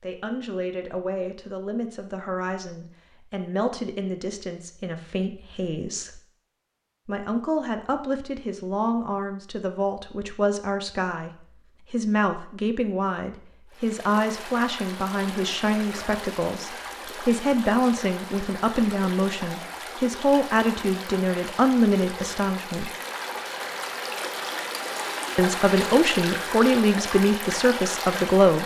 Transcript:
They undulated away to the limits of the horizon and melted in the distance in a faint haze. My uncle had uplifted his long arms to the vault which was our sky, his mouth gaping wide, his eyes flashing behind his shining spectacles, his head balancing with an up-and-down motion. His whole attitude denoted unlimited astonishment. Of an ocean 40 leagues beneath the surface of the globe.